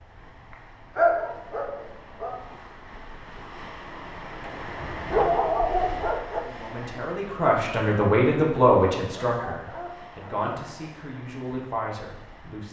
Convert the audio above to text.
Momentarily crushed under the weight of the blow which had struck her, had gone to seek her usual adviser, Lucy.